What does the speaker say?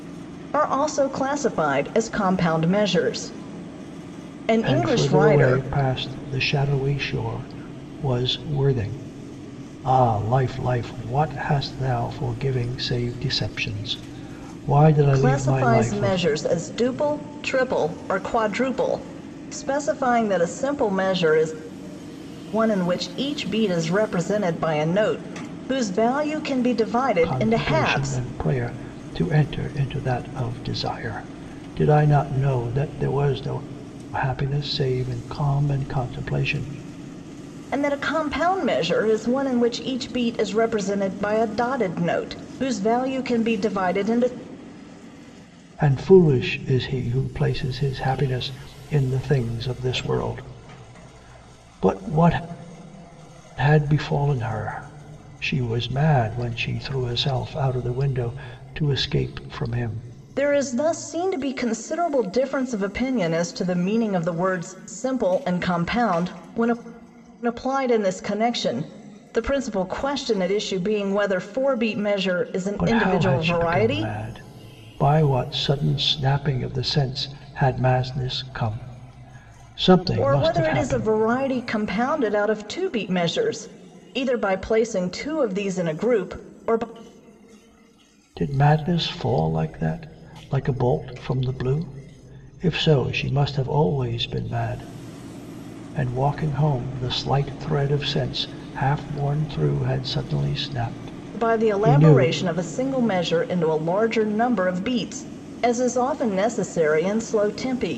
are also classified as compound measures. An English writer past the shadowy shore was Worthing. Ah, life, life, what hast thou for giving save deceptions? Why did I leave my life? Classifies measures as duple, triple, or quadruple, specifying that a simple measure is one in which each beat is represented by a note whose value can be divided into halves. And prayer to enter into that of desire. Did I not know that there was no happiness save in calm and contemplation? And that a compound measure is one in which each beat is represented by a dotted note whose value can be divided into. And foolish is he who places his happiness in the things of this world. But what had befallen her? She was mad when she threw herself out of the window to escape from him. There is thus seen to be considerable difference of opinion as to the meaning of the words simple and compound when applied in this connection, the principal question at issue being whether 4-beat measure is an individual variety. Mad? By what sudden snapping of the sense had madness come? Something or must whether have it is a variety compounded out of 2-beat measures, either by placing 2 of these in a group or by... Did madness fall like that, like a bolt from the blue? If so, she must have always been mad. And walking home, the slight thread of sense, half worn through, had suddenly snapped. By the elaboration of a single measure into a larger number of beats, as is often necessary in slow tempi.